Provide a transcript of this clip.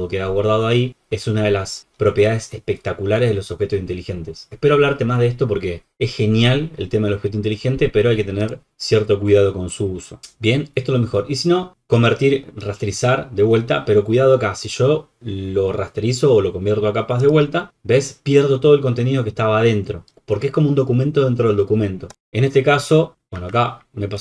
queda guardado ahí, es una de las propiedades espectaculares de los objetos inteligentes. Espero hablarte más de esto porque es genial el tema del objeto inteligente, pero hay que tener cierto cuidado con su uso. Bien, esto es lo mejor. Y si no, convertir, rasterizar de vuelta, pero cuidado acá, si yo lo rasterizo o lo convierto a capas de vuelta, ¿ves? Pierdo todo el contenido que estaba adentro, porque es como un documento dentro del documento. En este caso, bueno, acá me pasó